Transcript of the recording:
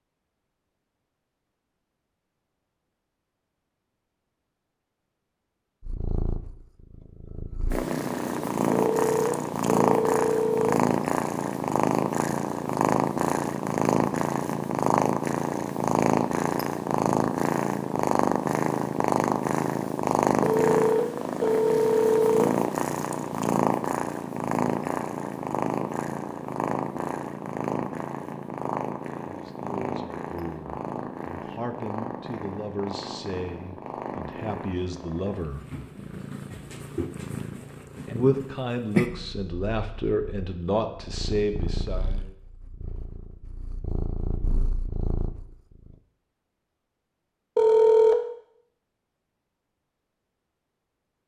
Hearken to the lovers say, and happy is the lover. And with kind looks and laughter and naught to say beside,